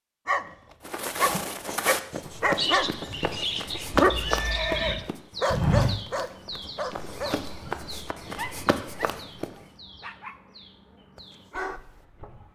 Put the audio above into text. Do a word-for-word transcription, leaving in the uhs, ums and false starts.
(no speech)